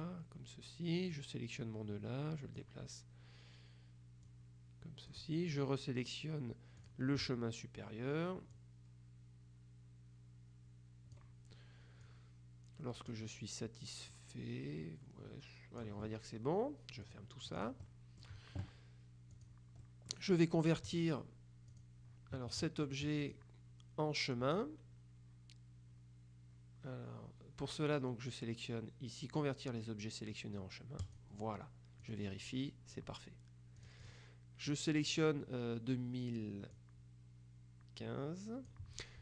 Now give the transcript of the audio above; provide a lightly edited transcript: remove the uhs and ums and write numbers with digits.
comme ceci. Je sélectionne mon nœud là, je le déplace comme ceci. Je resélectionne le chemin supérieur. Lorsque je suis satisfait, allez, on va dire que c'est bon. Je ferme tout ça. Je vais convertir alors cet objet en chemin. Alors, pour cela, donc, je sélectionne ici convertir les objets sélectionnés en chemin. Voilà, je vérifie, c'est parfait. Je sélectionne 2015.